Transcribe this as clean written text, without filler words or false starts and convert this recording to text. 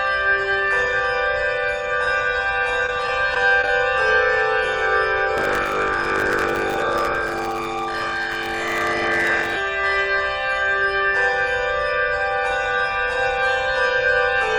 (no speech)